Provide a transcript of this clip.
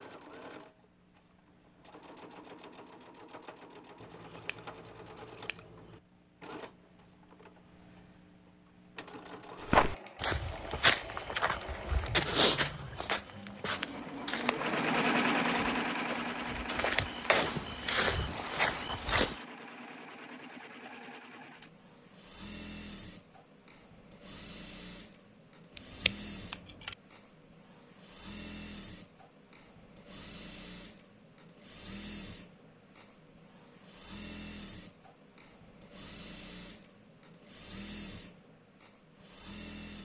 (no speech)